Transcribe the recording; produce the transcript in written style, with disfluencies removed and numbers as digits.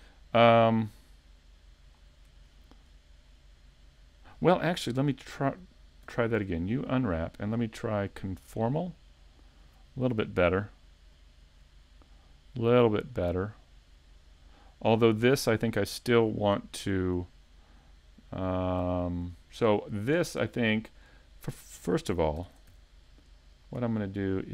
Well, actually, let me try that again. You unwrap, and let me try conformal. A little bit better. A little bit better. Although this, I think I still want to... so this, I think, first of all, what I'm going to do